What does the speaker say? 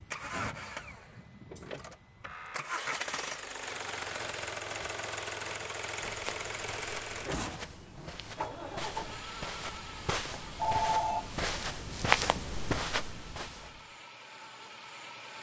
(no speech)